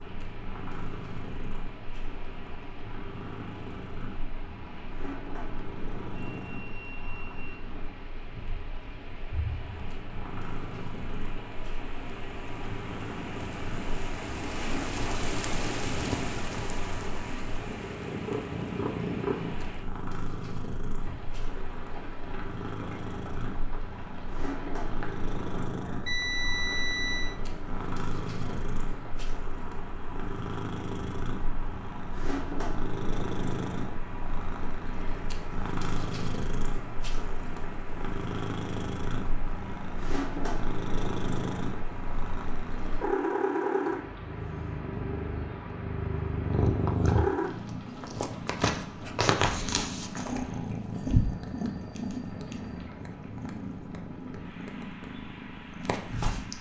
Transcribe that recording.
(no speech)